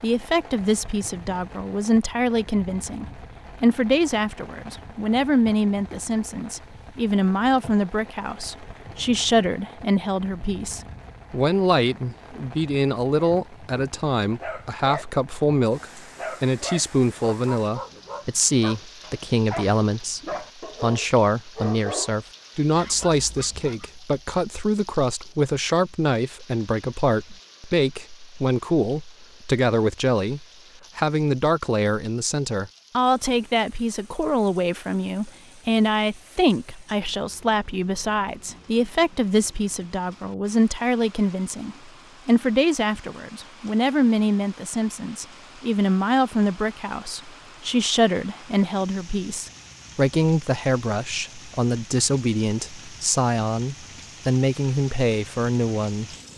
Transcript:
The effect of this piece of doggerel was entirely convincing, and for days afterwards, whenever Minnie meant The Simpsons, even a mile from the brick house, she shuddered and held her peace. When light, beat in a little at a time, a half-cupful milk, and a teaspoonful vanilla. At sea, the king of the elements. On shore, a mere surf. Do not slice this cake, but cut through the crust with a sharp knife and break apart. Bake, when cool, together with jelly, having the dark layer in the center. I'll take that piece of coral away from you, and I think I shall slap you besides. The effect of this piece of doggerel was entirely convincing, and for days afterwards, whenever Minnie meant The Simpsons, even a mile from the brick house, she shuddered and held her peace. Raking the hairbrush on the disobedient scion, then making him pay for a new one.